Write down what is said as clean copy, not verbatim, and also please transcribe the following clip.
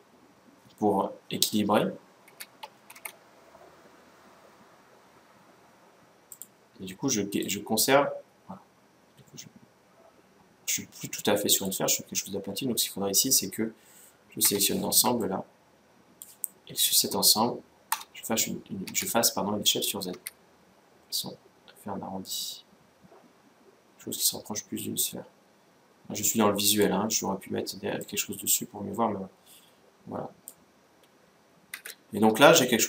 pour équilibrer. Et du coup, je conserve. Voilà. Je suis plus tout à fait sur une sphère, je suis sur quelque chose d'aplati. Donc, ce qu'il faudrait ici, c'est que je sélectionne l'ensemble là, et que sur cet ensemble, je fasse une échelle sur Z. De toute façon, on va faire un arrondi. Chose qui se rapproche plus d'une sphère. Là, je suis dans le visuel, hein. J'aurais pu mettre quelque chose dessus pour mieux voir, mais voilà. Et donc là, j'ai quelque chose.